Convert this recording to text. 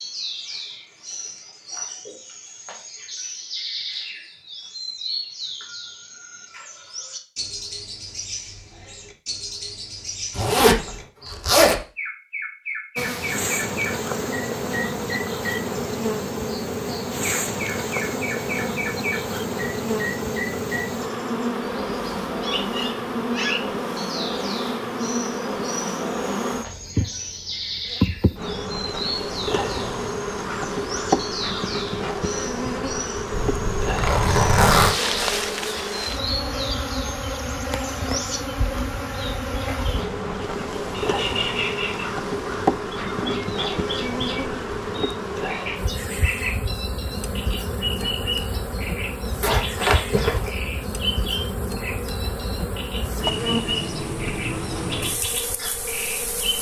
(no speech)